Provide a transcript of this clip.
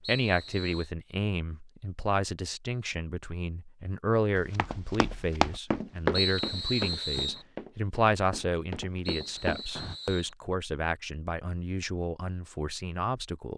Any activity with an aim implies a distinction between an earlier incomplete phase and later completing phase. It implies also intermediate steps, a closed course of action by unusual, unforeseen obstacles.